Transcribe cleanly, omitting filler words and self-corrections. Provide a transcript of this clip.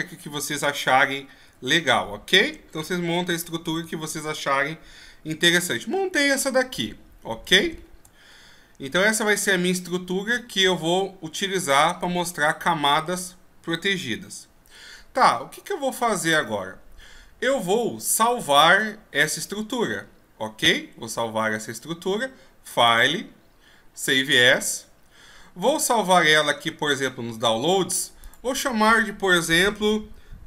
que vocês acharem legal, ok? Então vocês montam a estrutura que vocês acharem interessante. Montei essa daqui, ok? Então essa vai ser a minha estrutura que eu vou utilizar para mostrar camadas protegidas. Tá, o que eu vou fazer agora? Eu vou salvar essa estrutura, ok? Vou salvar essa estrutura, File, Save As. Vou salvar ela aqui, por exemplo, nos downloads. Vou chamar de, por exemplo,